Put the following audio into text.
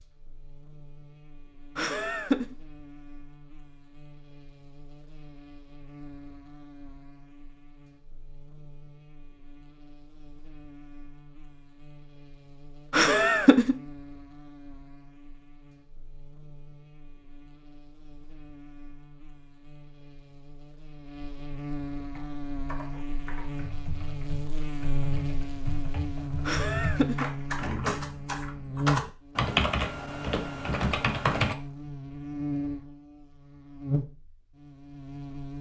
(no speech)